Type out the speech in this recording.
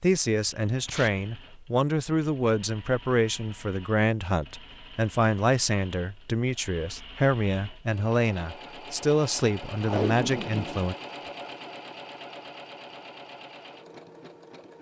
Theseus and his train wander through the woods in preparation for the grand hunt, and find Lysander, Demetrius, Hermia, and Helena still asleep under the magic influence.